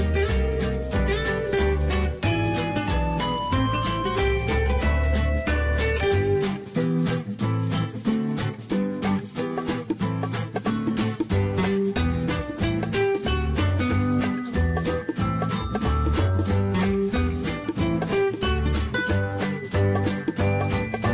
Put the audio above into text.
(no speech)